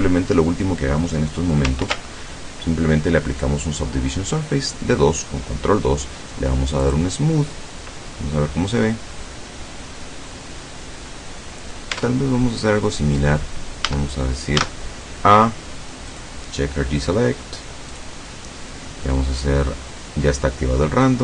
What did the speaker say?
Simplemente lo último que hagamos en estos momentos, simplemente le aplicamos un Subdivision Surface de 2 con control 2, le vamos a dar un Smooth, vamos a ver cómo se ve. Tal vez vamos a hacer algo similar, vamos a decir A, Checker Deselect, y vamos a hacer, ya está activado el random.